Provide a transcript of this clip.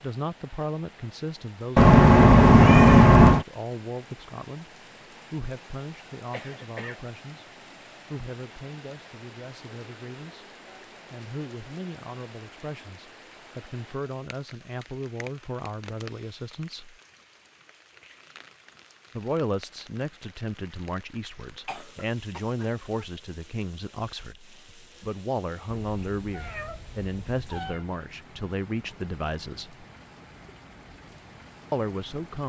Does not the Parliament consist of those who all war with Scotland, who have punished the authors of our oppressions, who have obtained us the redress of every grievance, and who, with many honorable expressions, have conferred on us an ample reward for our brotherly assistance? The Royalists next attempted to march eastwards, and to join their forces to the King's at Oxford, but Waller hung on their rear, and infested their march till they reached the Devizes. Waller was so confident